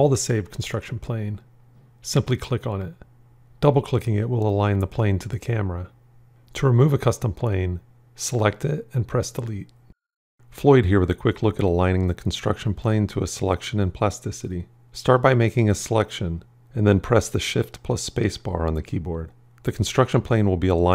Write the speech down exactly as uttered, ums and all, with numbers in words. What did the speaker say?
the saved construction plane, simply click on it. Double-clicking it will align the plane to the camera. To remove a custom plane, select it and press delete. Floyd here with a quick look at aligning the construction plane to a selection in plasticity. Start by making a selection, and then press the Shift plus Space bar on the keyboard. The construction plane will be aligned